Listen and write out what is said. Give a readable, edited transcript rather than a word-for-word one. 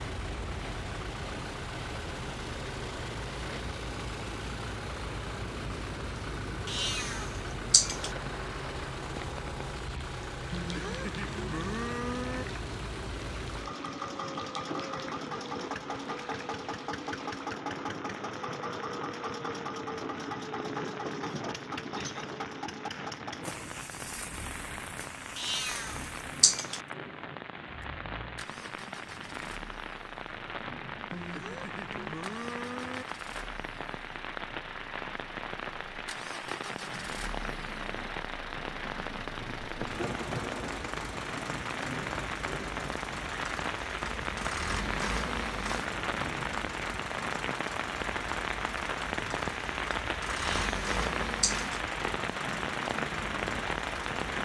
(no speech)